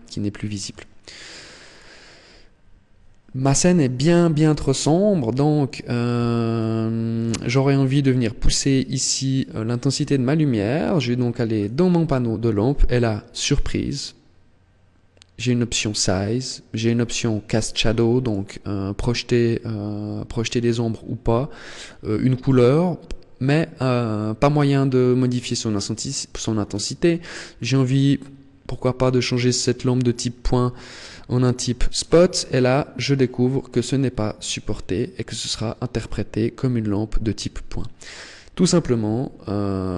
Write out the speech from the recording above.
qui n'est plus visible. Ma scène est bien trop sombre, donc j'aurais envie de venir pousser ici l'intensité de ma lumière. Je vais donc aller dans mon panneau de lampe, et là, surprise, j'ai une option Size, j'ai une option Cast Shadow, donc projeter des ombres ou pas, une couleur, mais pas moyen de modifier son intensité. J'ai envie, pourquoi pas, de changer cette lampe de type point en un type spot, et là je découvre que ce n'est pas supporté et que ce sera interprété comme une lampe de type point. Tout simplement,